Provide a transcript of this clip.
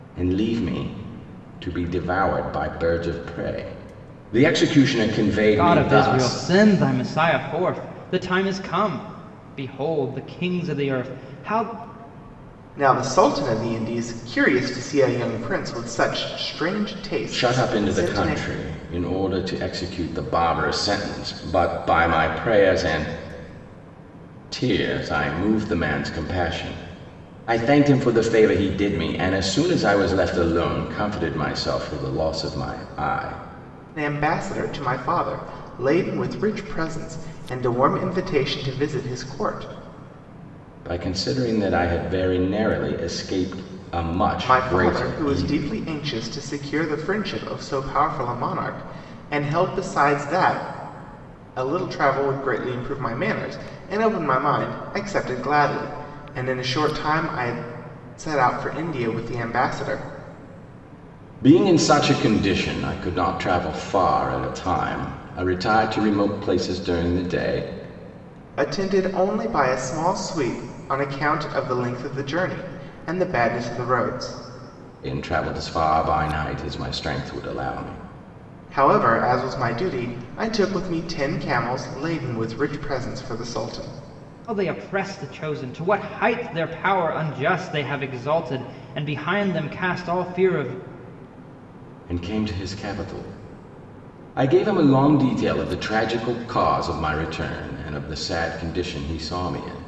and leave me to be devoured by birds of prey. The executioner conveyed God me thus. God of Israel, send thy Messiah forth. The time is come. Behold, the kings of the earth. How... Now the Sultan of the Indies, curious to see a young prince with such strange tastes, shut up into the country in order to execute the barbarous sentence, but by my prayers and tears I moved the man's compassion. I thanked him for the favor he did me, and as soon as I was left alone, comforted myself for the loss of my eye. An ambassador to my father, laden with rich presents, and a warm invitation to visit his court. By considering that I had very narrowly escaped a much greater evil. My father, who was deeply anxious to secure the friendship of so powerful a monarch, and held besides that a little travel would greatly improve my manners, and open my mind, accepted gladly, and in a short time I had set out for India with the ambassador. Being in such a condition, I could not travel far at a time. I retired to remote places during the day, attended only by a small suite on account of the length of the journey and the badness of the roads, and traveled as far by night as my strength would allow me. However, as was my duty, I took with me 10 camels laden with rich presents for the Sultan. How they oppress the chosen, to what height their power unjust they have exalted, and behind them cast all fear of... And came to his capital. I gave him a long detail of the tragical cause of my return, and of the sad condition he saw me in.